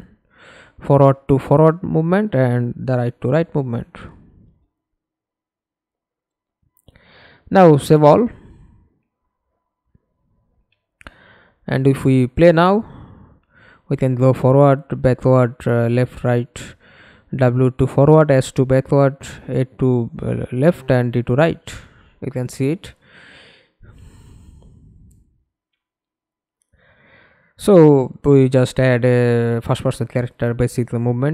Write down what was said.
forward to forward movement and the right to right movement. Now save all, and if we play now, we can go forward, backward, left, right, W to forward, S to backward, A to left, and D to right. You can see it. So we just add a first person character basic movement.